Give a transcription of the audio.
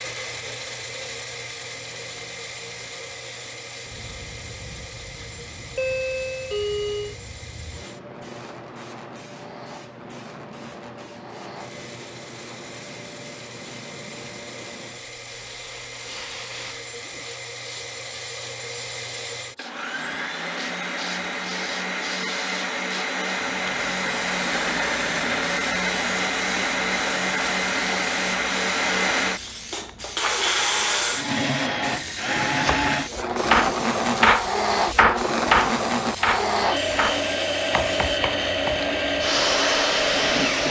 (no speech)